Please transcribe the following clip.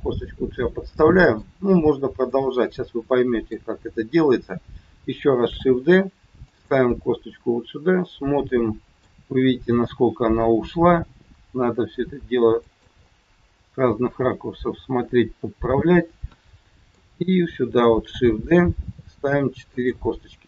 косточку подставляем. Ну, можно продолжать. Сейчас вы поймете, как это делается. Еще раз Shift-D. Ставим косточку вот сюда. Смотрим. Вы видите, насколько она ушла. Надо все это дело с разных ракурсов смотреть, подправлять. И сюда вот Shift-D. Ставим 4 косточки.